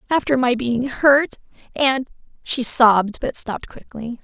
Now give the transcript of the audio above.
after my being hurt, and she sobbed but stopped quickly.